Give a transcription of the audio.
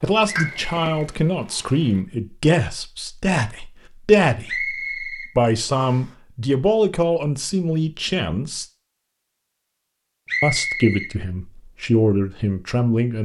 At last the child cannot scream. It gasps, "Daddy, Daddy!" By some diabolical unseemly chance, must give it to him, she ordered him, trembling and